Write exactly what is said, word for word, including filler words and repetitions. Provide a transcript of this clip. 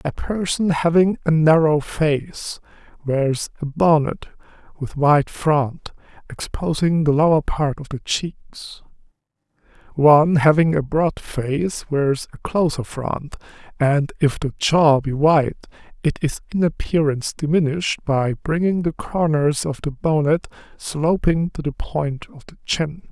A person having a narrow face wears a bonnet with wide front, exposing the lower part of the cheeks. One having a broad face wears a closer front, and if the jaw be wide, it is in appearance diminished by bringing the corners of the bonnet sloping to the point of the chin.